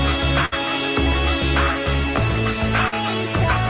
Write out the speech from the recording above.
(no speech)